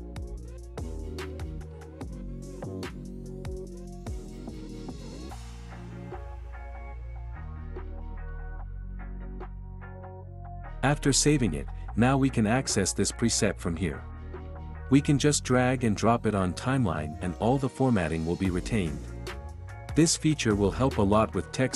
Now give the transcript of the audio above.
After saving it, now we can access this preset from here. We can just drag and drop it on timeline and all the formatting will be retained. This feature will help a lot with text